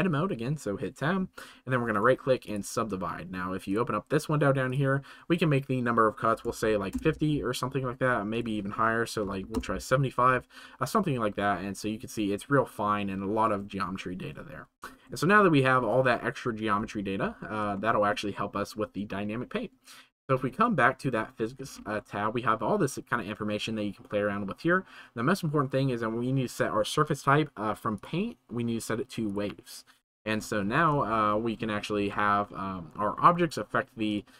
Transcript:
meta mode again, so hit tab, and then we're going to right click and subdivide. Now if you open up this window down here, we can make the number of cuts, we'll say like 50 or something like that, maybe even higher, so like we'll try 75, something like that. And so you can see it's real fine and a lot of geometry data there. And so now that we have all that extra geometry data, that'll actually help us with the dynamic paint. So if we come back to that physics tab, we have all this kind of information that you can play around with here. The most important thing is that we need to set our surface type from paint, we need to set it to waves. And so now we can actually have our objects affect the